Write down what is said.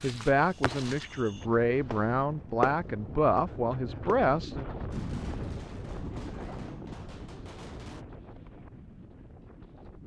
His back was a mixture of gray, brown, black, and buff, while his breast